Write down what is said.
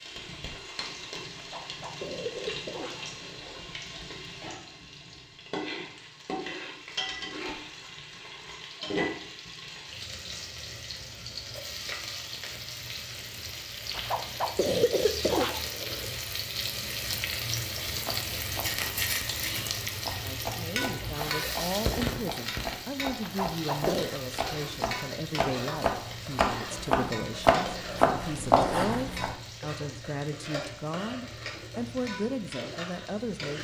I want to give you another illustration from everyday life. He writes to the Galatians, a piece of prose out of gratitude to God, and for a good example that others may